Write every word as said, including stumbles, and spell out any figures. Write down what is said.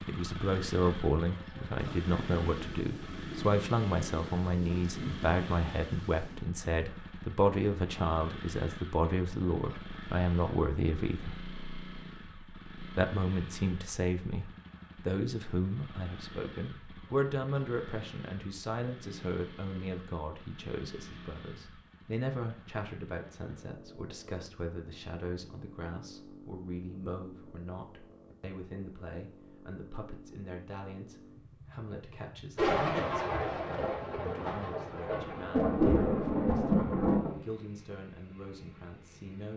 It was a blow so appalling that I did not know what to do, so I flung myself on my knees and bowed my head and wept, and said, "The body of a child is as the body of the Lord. I am not worthy of either." That moment seemed to save me. Those of whom I have spoken were dumb under oppression, and whose silence is heard only of God He chose as His brothers. They never chattered about sunsets, or discussed whether the shadows on the grass were really mauve or not. They within the play, and the puppets in their dalliance. Hamlet catches the puppets, and Romulus the wretched man, before his throne. Guildenstern and Rosencrantz see no